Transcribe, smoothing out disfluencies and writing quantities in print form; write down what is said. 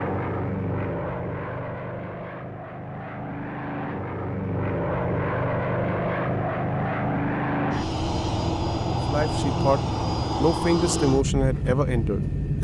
Life she thought no faintest emotion had ever entered.